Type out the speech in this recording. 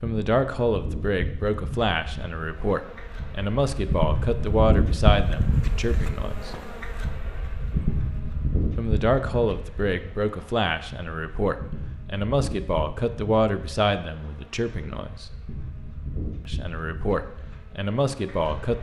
From the dark hull of the brig broke a flash and a report, and a musket ball cut the water beside them with a chirping noise. From the dark hull of the brig broke a flash and a report, and a musket ball cut the water beside them with a chirping noise. And a report, and a musket ball cut